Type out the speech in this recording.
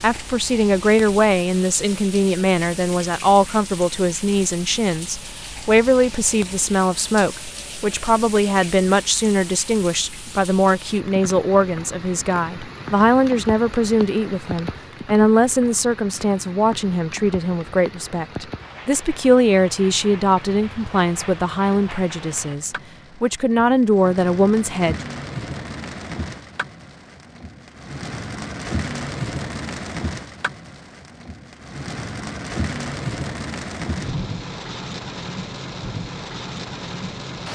After proceeding a greater way in this inconvenient manner than was at all comfortable to his knees and shins, Waverley perceived the smell of smoke, which probably had been much sooner distinguished by the more acute nasal organs of his guide. The Highlanders never presumed to eat with him, and unless in the circumstance of watching him, treated him with great respect. This peculiarity she adopted in compliance with the Highland prejudices, which could not endure that a woman's head